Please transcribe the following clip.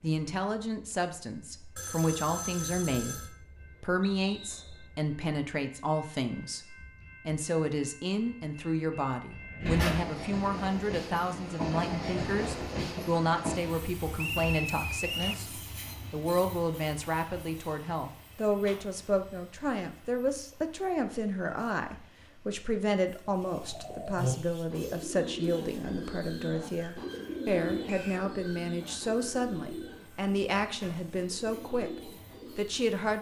The intelligent substance from which all things are made permeates and penetrates all things. And so it is in and through your body. When we have a few more hundred of thousands of enlightened thinkers who will not stay where people complain and talk sickness, the world will advance rapidly toward health. Though Rachel spoke no triumph, there was a triumph in her eye, which prevented almost the possibility of such yielding on the part of Dorothea. Affair had now been managed so suddenly, and the action had been so quick, that she had hardly